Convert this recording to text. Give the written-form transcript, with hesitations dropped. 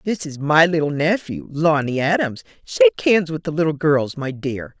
This is my little nephew, Lonnie Adams. Shake hands with the little girls, my dear.